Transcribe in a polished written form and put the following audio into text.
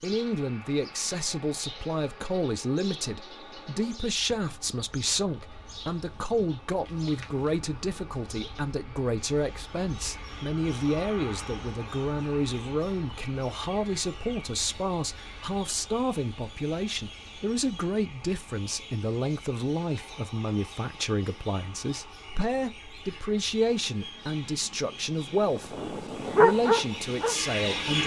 In England, the accessible supply of coal is limited. Deeper shafts must be sunk, and the coal gotten with greater difficulty and at greater expense. Many of the areas that were the granaries of Rome can now hardly support a sparse, half-starving population. There is a great difference in the length of life of manufacturing appliances. Pair depreciation and destruction of wealth, relation to its sale and